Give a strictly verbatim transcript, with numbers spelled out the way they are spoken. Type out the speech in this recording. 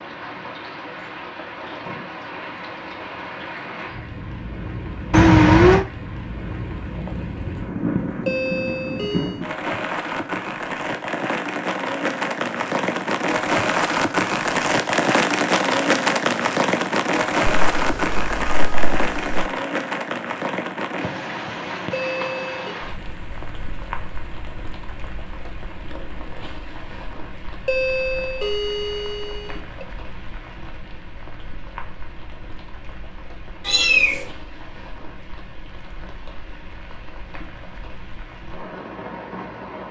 (no speech)